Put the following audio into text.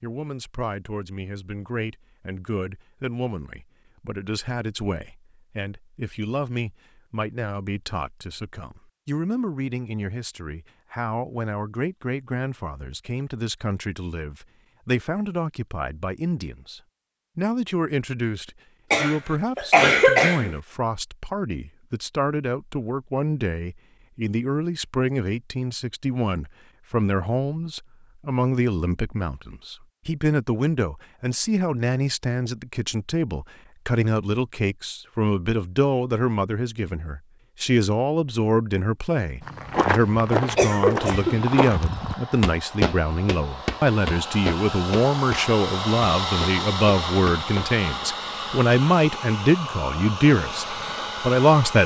Your woman's pride towards me has been great and good and womanly, but it has had its way, and, if you love me, might now be taught to succumb. You remember reading in your history how, when our great-great-grandfathers came to this country to live, they found it occupied by Indians. Now that you are introduced, you will perhaps like to join a Frost party that started out to work one day in the early spring of 1861 from their homes among the Olympic Mountains. Peep in at the window and see how Nanny stands at the kitchen table, cutting out little cakes from a bit of dough that her mother has given her. She is all absorbed in her play, and her mother has gone to look into the oven at the nicely browning loaf. My letters to you with a warmer show of love than the above word contains, when I might and did call you dearest, but I lost that